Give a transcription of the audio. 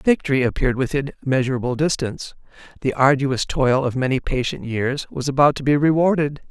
Victory appeared within measurable distance. The arduous toil of many patient years was about to be rewarded.